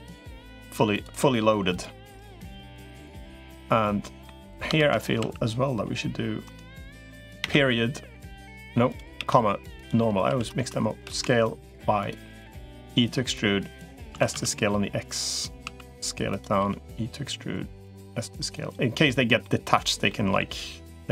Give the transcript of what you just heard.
fully loaded. And here I feel as well that we should do period, no, comma, normal. I always mix them up. Scale Y, E to extrude, S to scale on the X, scale it down, E to extrude, S to scale. In case they get detached, they can like